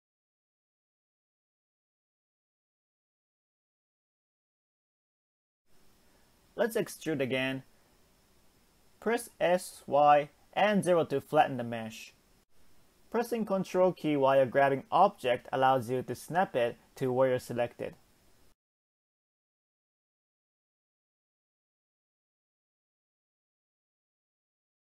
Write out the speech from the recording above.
Let's extrude again. Press S, Y, and 0 to flatten the mesh. Pressing Ctrl key while you're grabbing object allows you to snap it to where you're selected.